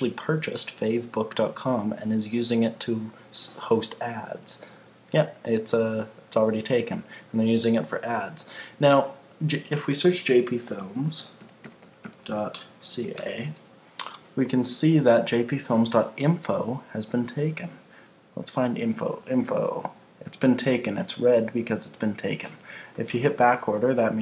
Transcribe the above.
purchased favebook.com and is using it to host ads. Yeah, it's already taken, and they're using it for ads. Now, if we search jpfilms.ca, we can see that jpfilms.info has been taken. Let's find info. It's been taken. It's red because it's been taken. If you hit backorder, that means